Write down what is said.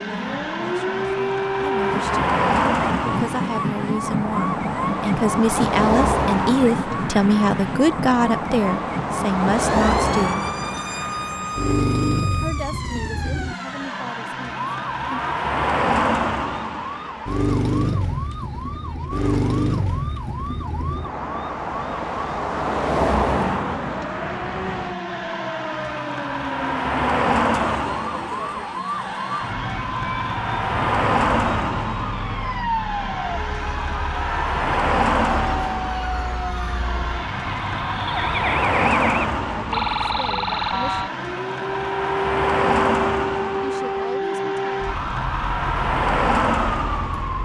Because I have no reason why. And because Missy Alice and Edith tell me how the good God up there say must-nots do. Her destiny was in her Heavenly Father's